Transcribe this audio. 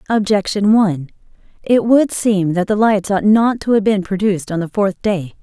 Objection 1. It would seem that the lights ought not to have been produced on the 4th day.